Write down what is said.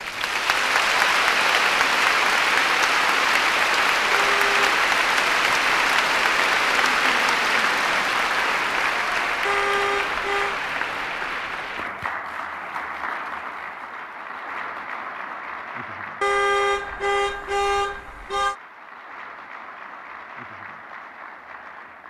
(no speech)